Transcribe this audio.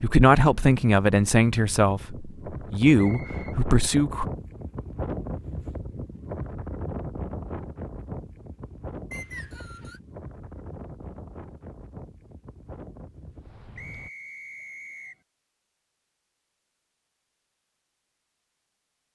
You could not help thinking of it and saying to yourself, you who pursue